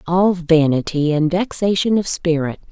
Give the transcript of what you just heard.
all vanity and vexation of spirit,